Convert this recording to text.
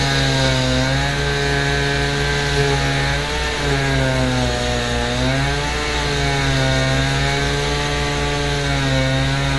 (no speech)